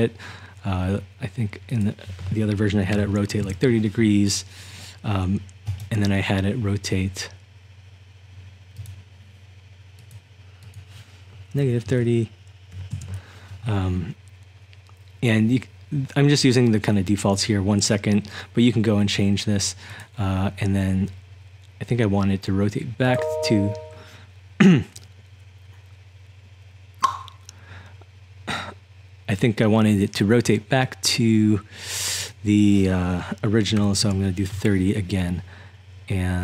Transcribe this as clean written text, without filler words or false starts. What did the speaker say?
I think in the other version I had it rotate like 30 degrees, and then I had it rotate -30. And I'm just using the kind of defaults here, 1 second, but you can go and change this. And then I think I want it to rotate back to I think I wanted it to rotate back to the original, so I'm going to do 30 again. And